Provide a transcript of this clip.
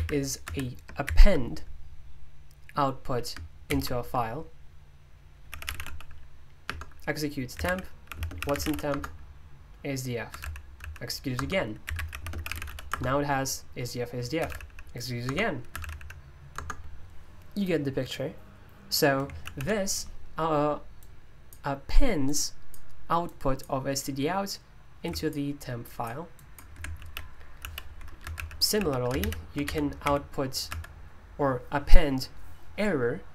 is a append output into a file, executes temp, what's in temp, ASDF, execute it again. Now it has ASDF, execute it again. You get the picture. So this appends output of stdout into the temp file. Similarly, you can output or append error